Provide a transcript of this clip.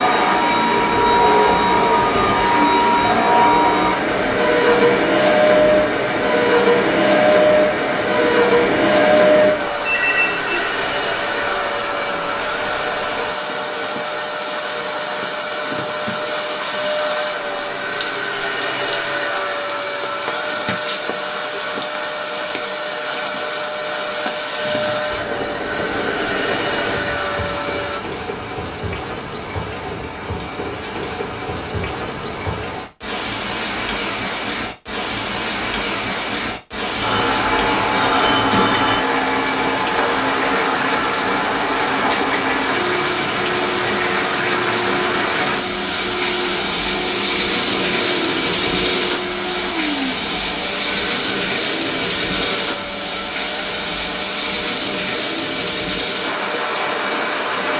(no speech)